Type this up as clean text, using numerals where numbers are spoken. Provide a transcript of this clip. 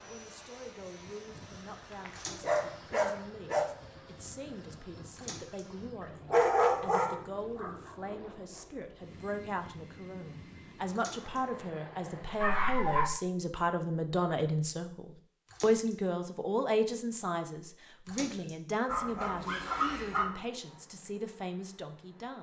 When the story goes, Ruth had knocked down Peter's brazen leaves. It seemed, as Peter said, that they grew on him, as if the gold and flame of her spirit had broke out in a coronal, as much a part of her as the pale halo seems a part of the Madonna it encircled. Boys and girls of all ages and sizes, wriggling and dancing about in a fever of impatience to see the famous donkey dance.